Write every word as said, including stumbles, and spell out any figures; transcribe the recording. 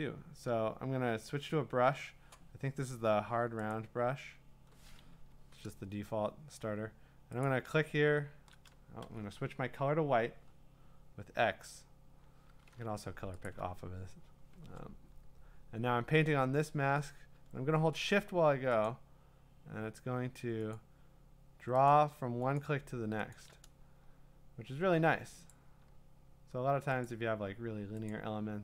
do. So I'm going to switch to a brush. I think this is the hard round brush. It's just the default starter. And I'm going to click here. Oh, I'm going to switch my color to white with X. You can also color pick off of this. Um, and now I'm painting on this mask. I'm going to hold shift while I go. And it's going to draw from one click to the next, which is really nice. So a lot of times if you have like really linear elements,